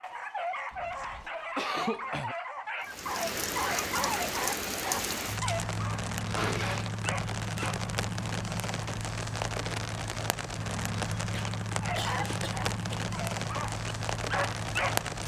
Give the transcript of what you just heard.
(no speech)